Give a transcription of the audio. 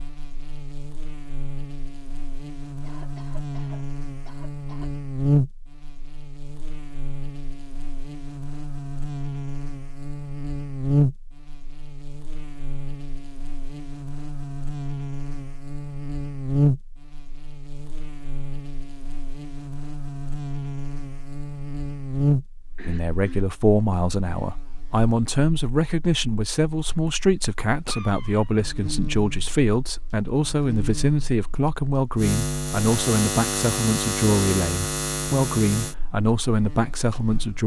In their regular 4 miles an hour, I am on terms of recognition with several small streets of cats about the obelisk in St George's Fields, and also in the vicinity of Clerkenwell Green, and also in the back settlements of Drury Lane.